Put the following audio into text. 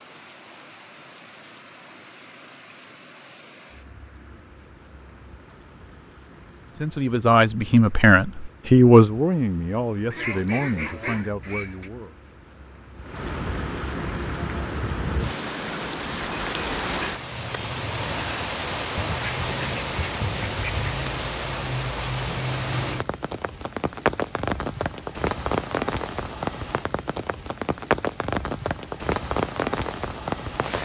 The intensity of his eyes became apparent. He was worrying me all yesterday morning to find out where you were.